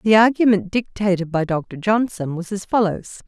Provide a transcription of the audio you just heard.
The argument dictated by Dr. Johnson was as follows.